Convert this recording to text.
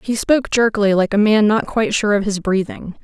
He spoke jerkily like a man not quite sure of his breathing.